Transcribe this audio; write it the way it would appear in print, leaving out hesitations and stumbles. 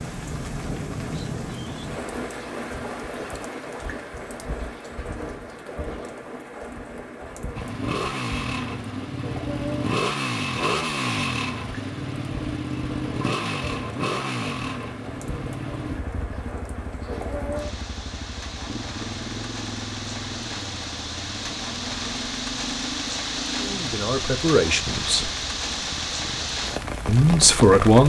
Preparations. 4 at 1.